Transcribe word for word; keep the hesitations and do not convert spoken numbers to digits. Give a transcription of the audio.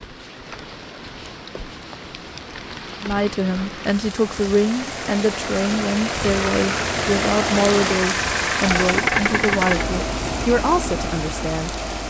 Lie to him, and he took the ring, and the twain went their way without more ado, and rode into the wildwood. You are also to understand